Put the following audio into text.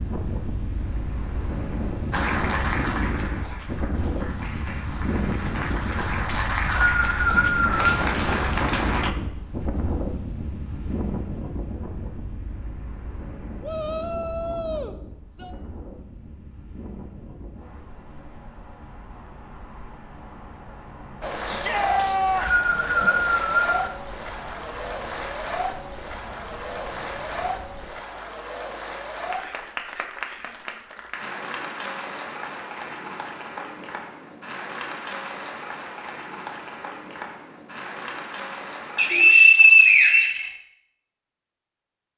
(no speech)